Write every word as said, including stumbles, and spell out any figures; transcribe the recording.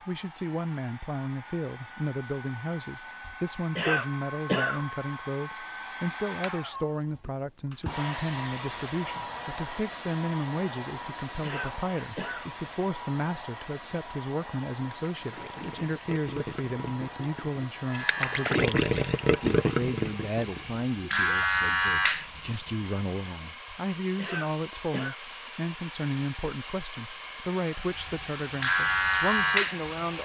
We should see one man plowing a field, another building houses, this one forging metals, that one cutting clothes, and still others storing the products and superintending the distribution. But to fix their minimum wages is to compel the proprietor, is to force the master to accept his workman as an associate, which interferes with freedom and makes mutual insurance obligatory. You're afraid your dad will find you here, said Bert. Just you run along. I've used in all its fullness, and concerning an important question, the right which the charter grants us. Swung Satan around